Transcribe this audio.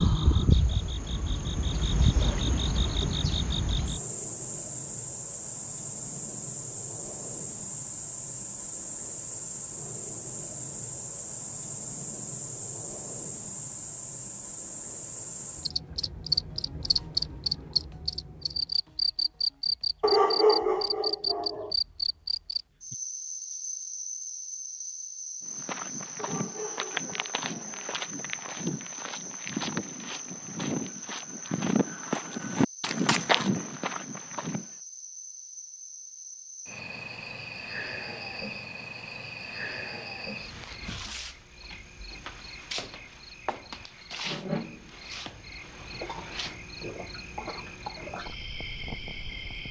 (no speech)